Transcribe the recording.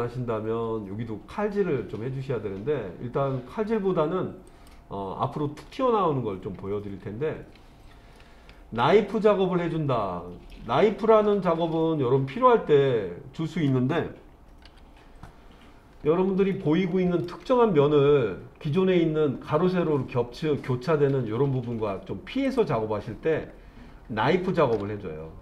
하신다면 여기도 칼질을 좀 해주셔야 되는데, 일단 칼질보다는 앞으로 툭 튀어나오는 걸 좀 보여드릴 텐데, 나이프 작업을 해준다. 나이프라는 작업은 여러분 필요할 때 줄 수 있는데, 여러분들이 보이고 있는 특정한 면을 기존에 있는 가로 세로로 교차되는 이런 부분과 좀 피해서 작업하실 때 나이프 작업을 해줘요.